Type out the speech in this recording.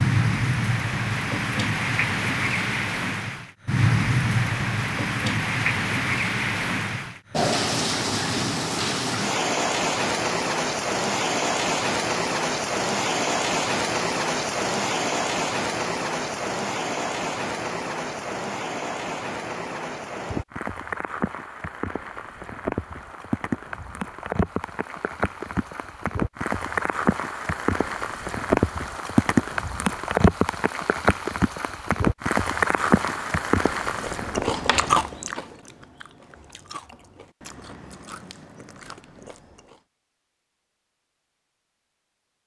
(no speech)